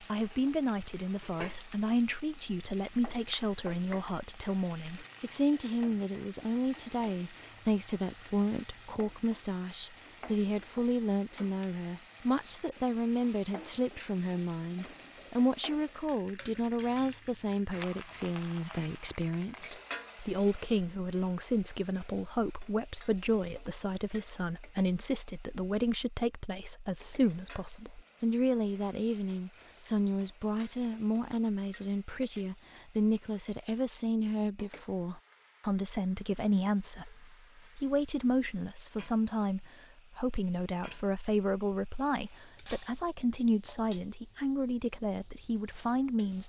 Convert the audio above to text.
I have been benighted in the forest, and I entreat you to let me take shelter in your hut till morning." It seemed to him that it was only today, thanks to that burnt cork moustache, that he had fully learnt to know her. Much that they remembered had slipped from her mind, and what she recalled did not arouse the same poetic feeling as they experienced. The old king, who had long since given up all hope, wept for joy at the sight of his son, and insisted that the wedding should take place as soon as possible. And really, that evening, Sonia was brighter, more animated and prettier than Nicholas had ever seen her before. Condescend to give any answer. He waited motionless for some time, hoping no doubt for a favourable reply, but as I continued silent he angrily declared that he would find means